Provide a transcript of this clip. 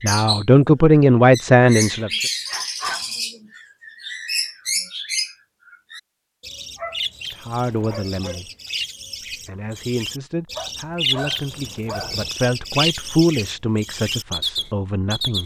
Now, don't go putting in white sand instead of... hard over the lemon. And as he insisted, Hal reluctantly gave it, but felt quite foolish to make such a fuss over nothing.